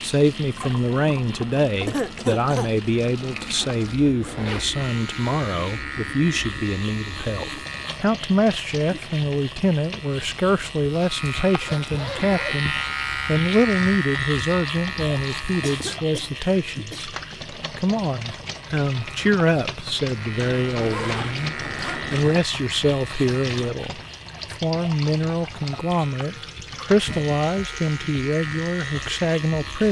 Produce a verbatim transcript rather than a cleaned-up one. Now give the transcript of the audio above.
Save me from the rain today, that I may be able to save you from the sun tomorrow, if you should be in need of help." Count-to-Mass-Jeff and the lieutenant were scarcely less impatient than the captain, and little needed his urgent and repeated solicitations. "Come on, um, cheer up," said the very old lion, "and rest yourself here a little." Formed mineral conglomerate crystallized into regular hexagonal prisms.